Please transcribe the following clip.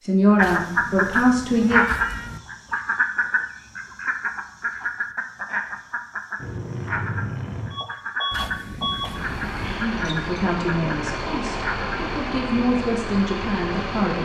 Señora, for the past 2 years... Without your name is cost, it would give northwestern Japan the power